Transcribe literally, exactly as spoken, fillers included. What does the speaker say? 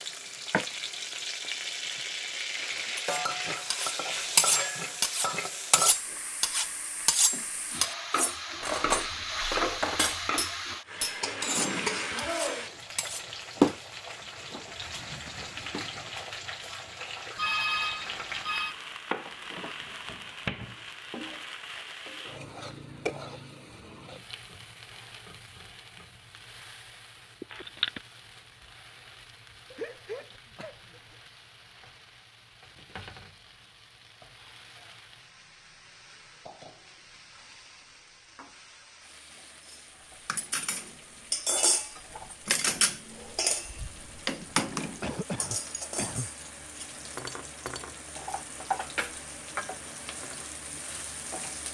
(no speech)